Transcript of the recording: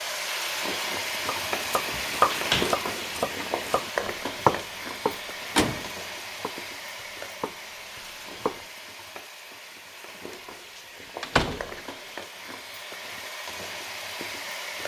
(no speech)